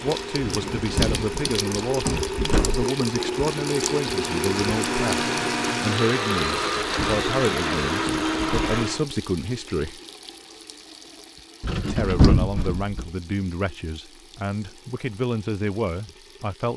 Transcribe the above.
What too was to be said of the figures in the water, of the woman's extraordinary acquaintance with the remote past, and her ignorance, or apparent ignorance, of any subsequent history. Terror ran along the rank of the doomed wretches, and, wicked villains as they were, I felt